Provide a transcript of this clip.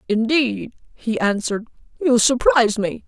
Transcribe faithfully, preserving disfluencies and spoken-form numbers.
"Indeed," he answered. "You surprise me.